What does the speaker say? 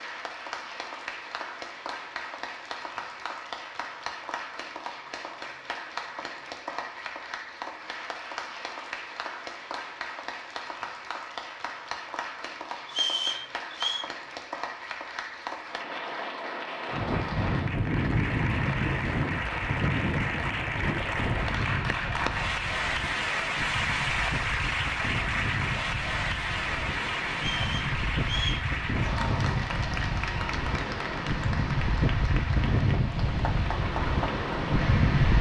(no speech)